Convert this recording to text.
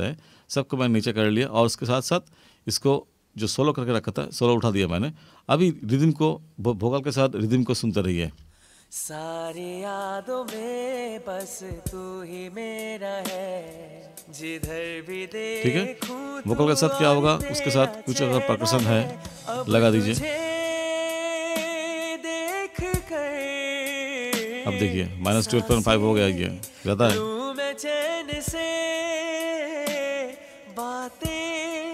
है, सबको मैंने नीचे कर लिया और उसके साथ साथ इसको जो सोलो करके रखा था सोलो उठा दिया मैंने। अभी रिदम को वोकल के साथ रिदम को सुनते रहिए। सारी यादों में बस तू ही मेरा है, जिधर भी देखूं। ठीक है, वोकल के साथ क्या होगा, उसके साथ कुछ अगर परकशन है लगा दीजिए। अब देखिए -12.5 हो गया, ये ज़्यादा है।